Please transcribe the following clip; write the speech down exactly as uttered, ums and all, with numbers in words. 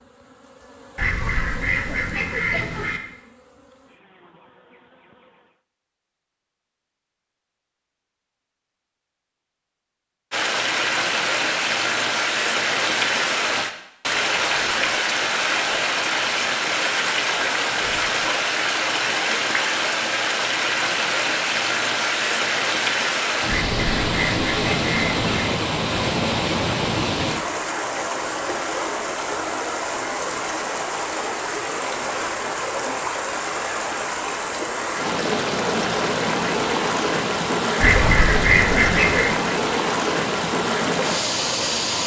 (no speech)